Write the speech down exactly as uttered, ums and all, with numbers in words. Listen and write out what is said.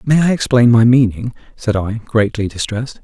"May I explain my meaning?" said I, greatly distressed.